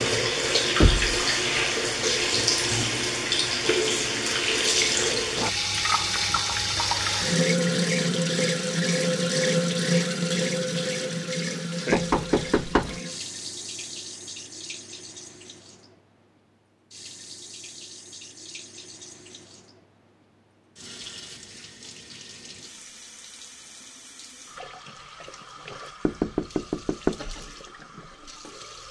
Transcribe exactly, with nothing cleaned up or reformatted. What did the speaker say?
(no speech)